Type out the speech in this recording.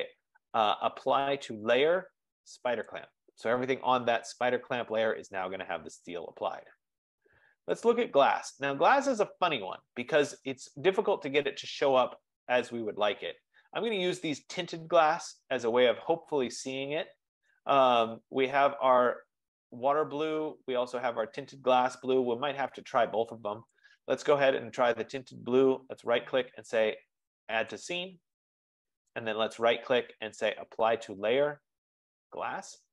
apply to layer spider clamp. So everything on that spider clamp layer is now going to have the steel applied. Let's look at glass. Now, glass is a funny one because it's difficult to get it to show up as we would like it. I'm going to use these tinted glass as a way of hopefully seeing it. We have our water blue. We also have our tinted glass blue. We might have to try both of them. Let's go ahead and try the tinted blue. Let's right click and say add to scene. And then let's right click and say apply to layer glass.